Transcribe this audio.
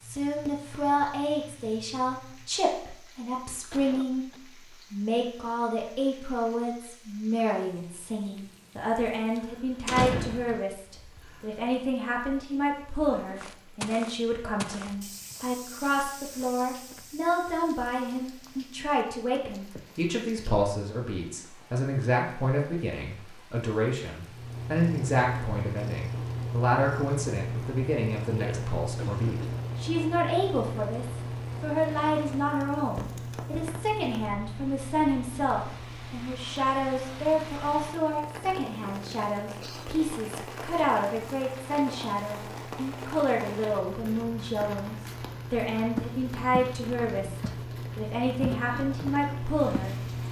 Soon the frail eggs they shall chip, and upspringing, make all the April woods merry with singing. The other end had been tied to her wrist, that if anything happened he might pull her, and then she would come to him. I crossed the floor, knelt down by him, and tried to wake him. Each of these pulses or beats has an exact point of beginning, a duration, and an exact point of ending, the latter coincident with the beginning of the next pulse or beat. She is not able for this, for her light is not her own. It is second-hand from the sun himself, and her shadows therefore also are second-hand shadows, pieces cut out of a great sun shadow, and colored a little with the moon's yellowings. Their end had been tied to her wrist, that if anything happened he might pull her,